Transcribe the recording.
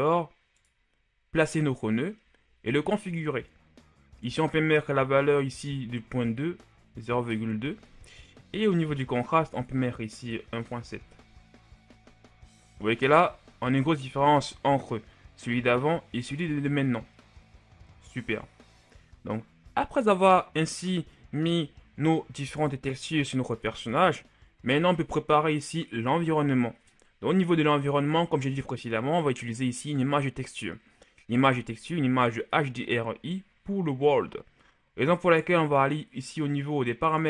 Alors, placer notre nœud et le configurer. Ici, on peut mettre la valeur ici du point 2, 0,2. Et au niveau du contraste, on peut mettre ici 1.7. Vous voyez que là, on a une grosse différence entre celui d'avant et celui de maintenant. Super. Donc, après avoir ainsi mis nos différentes textures sur notre personnage, maintenant on peut préparer ici l'environnement. Au niveau de l'environnement, comme j'ai dit précédemment, on va utiliser ici une image de texture. L'image de texture, une image HDRI pour le world. Raison pour laquelle on va aller ici au niveau des paramètres